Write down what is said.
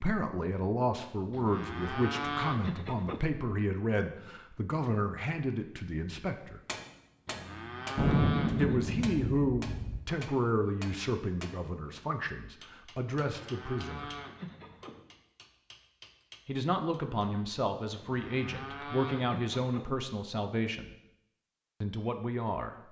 Apparently at a loss for words with which to comment upon the paper he had read, the Governor handed it to the inspector. It was he who, temporarily usurping the Governor's functions, addressed the prisoner. He does not look upon himself as a free agent, working out his own personal salvation. Into what we are,